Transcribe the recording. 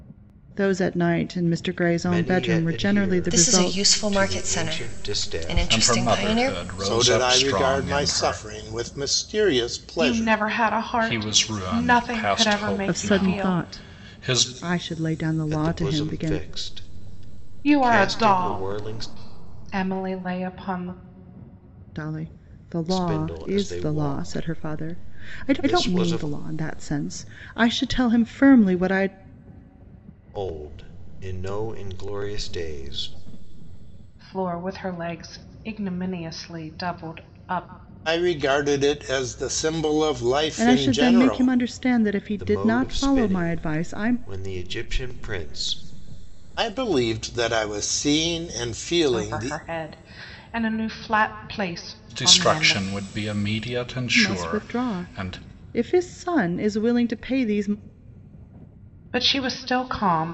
Those at night in Mr. Gray's own bedroom were generally the result. This is a useful market center, an interesting pioneer. So did I regard my suffering with mysterious pleasure. You never had a heart. He was ruined. Nothing could ever make you feel. A sudden thought. I should lay down the law to him again. You are a doll. Emily lay upon the... Dolly, the law is the law, said her father. I don't mean the law in that sense. I should tell him firmly what I'd... Old, in no inglorious days. Floor with her legs ignominiously doubled up. I regarded it as the symbol of life in general. And I should then make him understand that if he did not follow my advice, When the Egyptian prince... I believed that I was seeing and feeling over her head, and a new flat place. Destruction would be immediate and sure. He must withdraw. And if his son is willing to pay these... But she was still calm.